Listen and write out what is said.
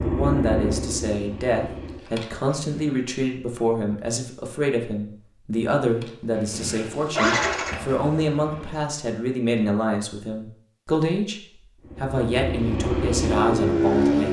One, that is to say, Death, had constantly retreated before him as if afraid of him. The other, that is to say, Fortune, for only a month past had really made an alliance with him. Gold Age? Have I yet in Utopia set eyes on a bald head?